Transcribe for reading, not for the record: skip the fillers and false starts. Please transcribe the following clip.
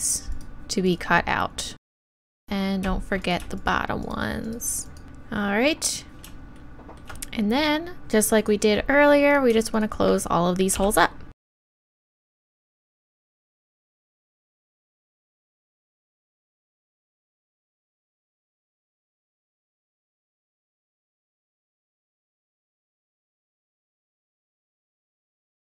to be cut out. And don't forget the bottom ones. All right. And then, just like we did earlier, we just want to close all of these holes up.